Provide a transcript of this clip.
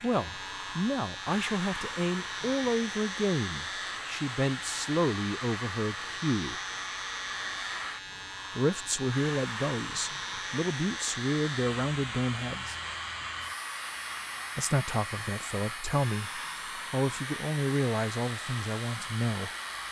Well, now I shall have to aim all over again. She bent slowly over her cue. Rifts were here like gullies. Little buttes reared their rounded dome heads. Let's not talk of that, Philip. Tell me. Oh, if you could only realize all the things I want to know.